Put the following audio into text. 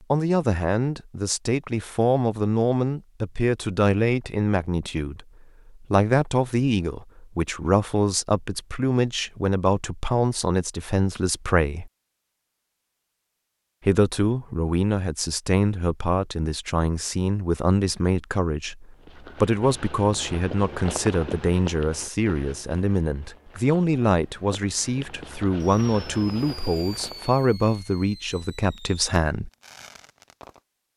On the other hand, the stately form of the Norman appeared to dilate in magnitude, like that of the eagle, which ruffles up its plumage when about to pounce on its defenseless prey. Hitherto, Rowena had sustained her part in this trying scene with undismayed courage, but it was because she had not considered the danger as serious and imminent. The only light was received through 1 or 2 loopholes far above the reach of the captive's hand.